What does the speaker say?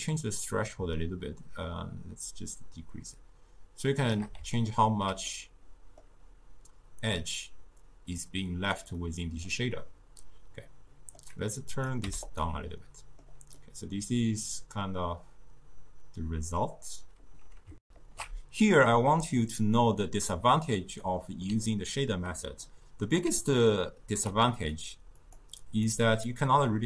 change the threshold a little bit. Let's just decrease it. So you can change how much edge is being left within this shader. Okay, let's turn this down a little bit. Okay, so this is kind of the result. Here, I want you to know the disadvantage of using the shader method. The biggest disadvantage is that you cannot really